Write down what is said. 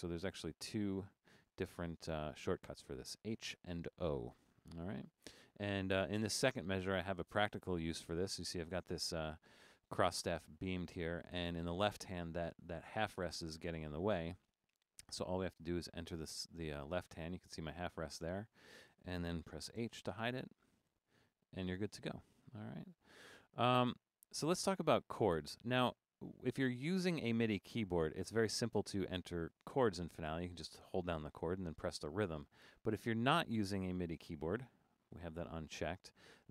So there's actually two different shortcuts for this, H and O. All right. And in this second measure, I have a practical use for this. You see I've got this cross staff beamed here, and in the left hand, that half rest is getting in the way. So all we have to do is enter the left hand. You can see my half rest there, and then press H to hide it, and you're good to go. All right. So let's talk about chords. Now, if you're using a MIDI keyboard, it's very simple to enter chords in Finale. You can just hold down the chord and then press the rhythm. But if you're not using a MIDI keyboard, we have that unchecked,